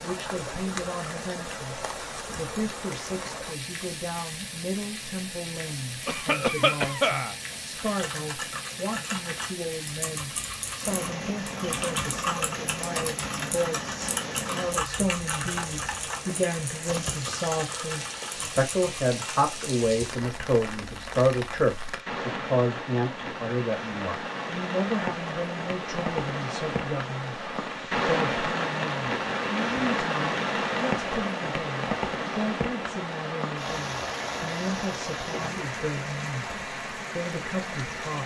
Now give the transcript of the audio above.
which they painted on his entrance. The 5th or 6th as you go down Middle Temple Lane, Scargo, watching the 2 old men, saw them both give up the sound of Myers' voice. Now the stone indeed began to whimper softly. Speckle had hopped away from his cove with a startled chirp that caused Aunt to utter that remark. You never having been in no trouble when you served government. In the meantime, let's put it together. There are beds in that inner room, and ample supply is there. They're the comfort talk.